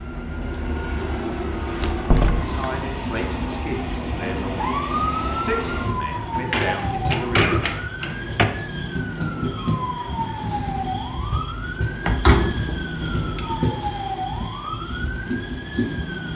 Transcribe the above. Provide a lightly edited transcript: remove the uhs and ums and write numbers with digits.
Tiny plated skids to their longings. Six of the men went down into the river.